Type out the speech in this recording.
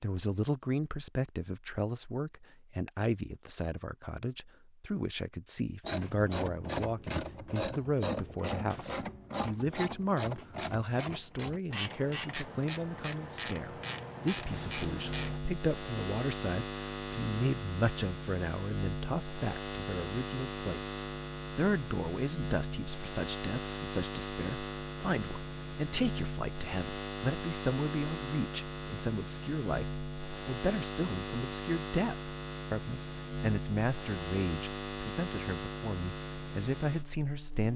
There was a little green perspective of trellis work and ivy at the side of our cottage, through which I could see, from the garden where I was walking, into the road before the house. If you live here tomorrow, I'll have your story and your character proclaimed on the comments there. This piece of foolishness, picked up from the waterside, to be made much of for an hour and then tossed back to their original place. There are doorways and dust heaps for such deaths and such despair. Find one, and take your flight to heaven. Let it be somewhere beyond reach, in some obscure life, or better still, in some obscure death. And its mastered rage presented her before me, as if I had seen her stand